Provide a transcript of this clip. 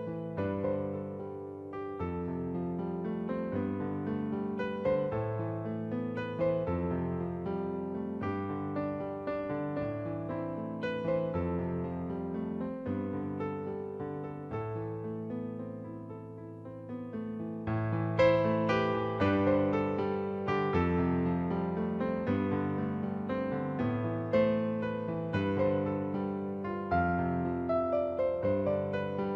(no speech)